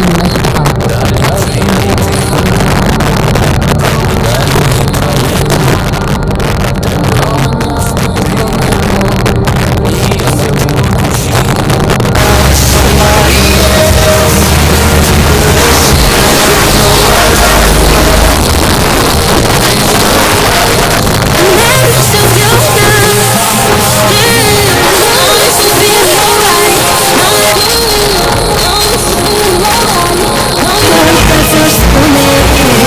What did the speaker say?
(no speech)